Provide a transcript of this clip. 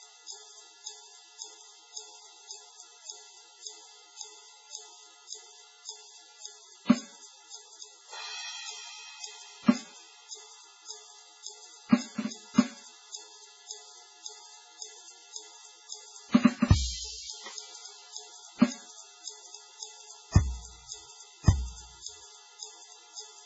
(no speech)